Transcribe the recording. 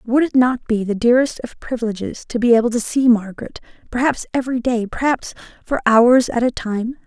Would it not be the dearest of privileges to be able to see Margaret, perhaps every day, perhaps for hours at a time,